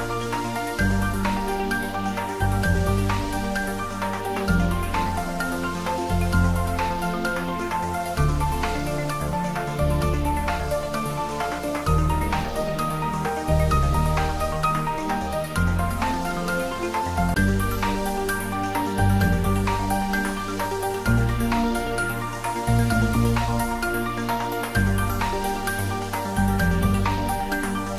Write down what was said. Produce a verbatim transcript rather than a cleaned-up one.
(no speech)